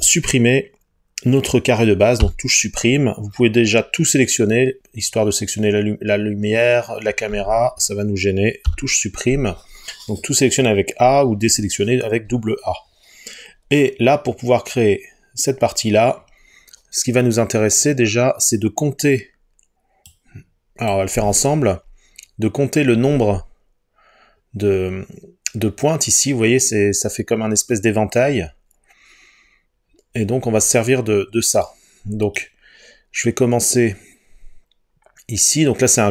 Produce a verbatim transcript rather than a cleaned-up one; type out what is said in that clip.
supprimer notre carré de base, donc touche supprime. Vous pouvez déjà tout sélectionner, histoire de sélectionner la, la lumière, la caméra, ça va nous gêner. Touche supprime, donc tout sélectionner avec A ou désélectionner avec double A. Et là, pour pouvoir créer cette partie-là, ce qui va nous intéresser déjà, c'est de compter, alors on va le faire ensemble, de compter le nombre de, de pointes ici. Vous voyez, ça fait comme un espèce d'éventail. Et donc on va se servir de, de ça. Donc je vais commencer ici, donc là c'est un